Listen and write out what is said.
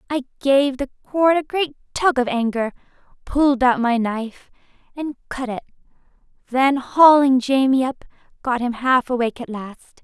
I gave the cord a great tug of anger, pulled out my knife, and cut it. Then, hauling Jamie up, got him half awake at last.